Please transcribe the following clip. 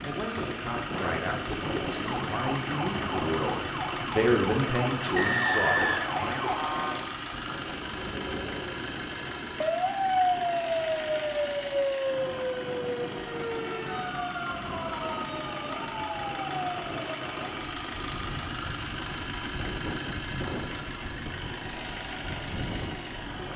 When's the copyright activities and why unique to the world? Fair Limpang Chin Suave.